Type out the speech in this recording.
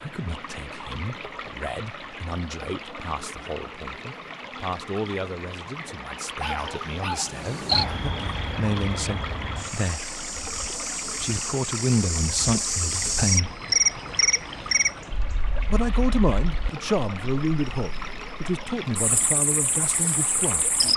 I could not take him, red and undraped, past the hall portal, past all the other residents who might spring out at me on the stairs. Mei Ling said, "There." She had caught a window in the sunk field of the pane. But I call to mind a charm for a wounded hawk, which was taught me by the father of Gaston Bourgeois.